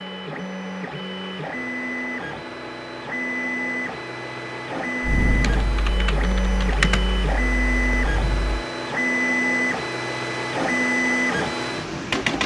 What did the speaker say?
(no speech)